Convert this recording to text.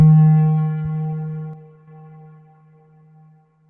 (no speech)